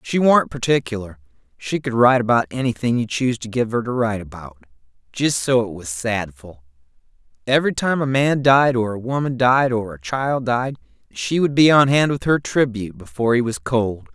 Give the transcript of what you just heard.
She warn't particular. She could write about anything you choose to give her to write about, just so it was sadful. Every time a man died or a woman died or a child died, she would be on hand with her tribute before he was cold.